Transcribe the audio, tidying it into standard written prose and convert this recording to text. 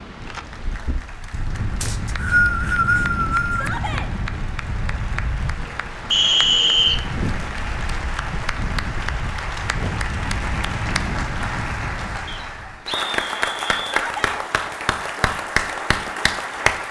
(no speech)